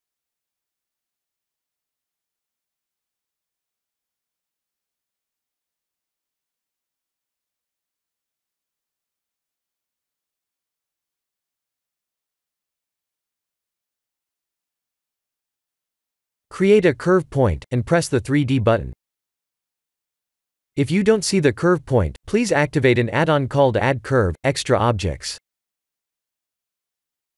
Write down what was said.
Create a curve point, and press the 3D button. If you don't see the curve point, please activate an add-on called Add Curve, Extra Objects.